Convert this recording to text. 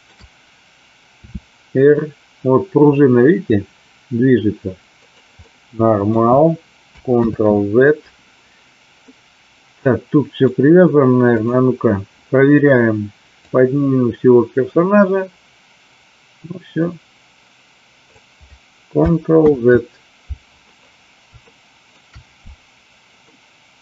R. Вот пружина, видите, движется. Нормал. Ctrl-Z. Так, тут все привязано, наверное. А ну-ка, проверяем. Поднимем всего персонажа. Ну все. Ctrl-Z.